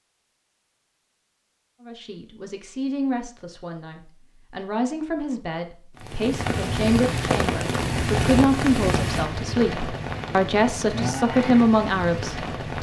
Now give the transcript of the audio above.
Rashid was exceeding restless one night, and rising from his bed, paced from chamber to chamber, but could not compose himself to sleep. Largesse such as suffered him among Arabs,